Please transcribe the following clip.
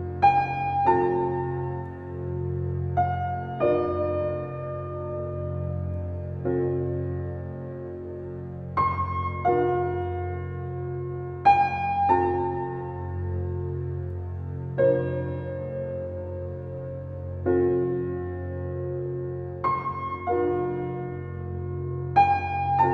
(no speech)